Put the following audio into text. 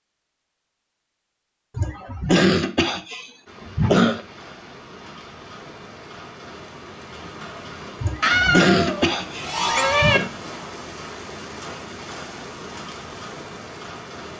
(no speech)